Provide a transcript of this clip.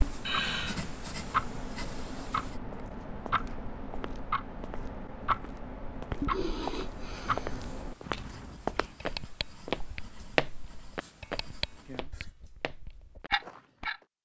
Yeah.